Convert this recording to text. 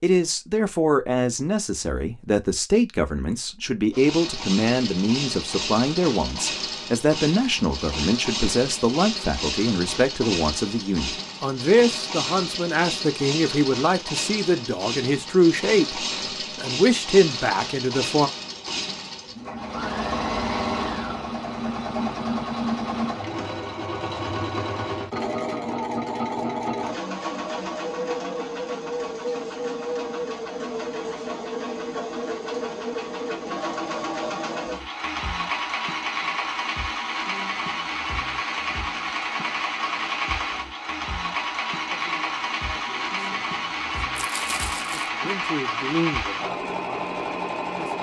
It is therefore as necessary that the state governments should be able to command the means of supplying their wants as that the national government should possess the like faculty in respect to the wants of the Union. On this, the huntsman asked the king if he would like to see the dog in his true shape, and wished him back into the form. Winter is gloom.